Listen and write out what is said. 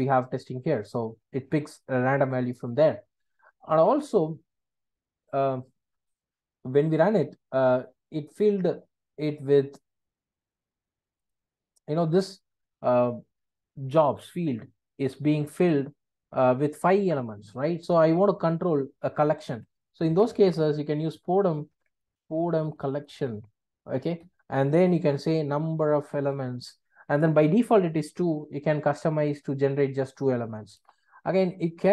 we have testing here. So it picks a random value from there. And also, when we ran it, it filled it with, this jobs field is being filled with 5 elements, right? So I want to control a collection. So in those cases, you can use Podum collection, okay? And then you can say number of elements. And then by default, it is 2. You can customize to generate just 2 elements. Again, it can